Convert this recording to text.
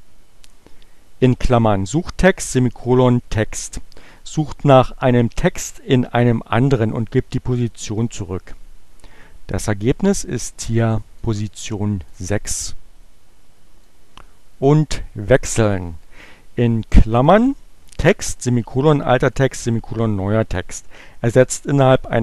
in Klammern Suchtext, Semikolon, Text. Sucht nach einem Text in einem anderen und gibt die Position zurück. Das Ergebnis ist hier Position 6. Und wechseln. In Klammern Text, Semikolon, alter Text, Semikolon, neuer Text. Ersetzt innerhalb